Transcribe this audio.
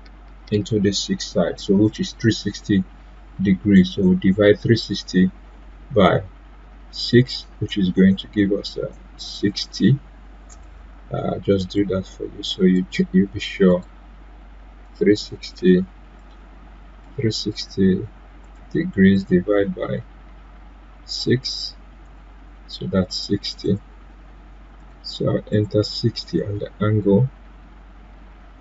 into the 6 sides, so which is 360 degrees. So we divide 360 by 6, which is going to give us 60. Just do that for you, so you'll be sure. 360 degrees divided by 6, so that's 60. So I'll enter 60 on the angle,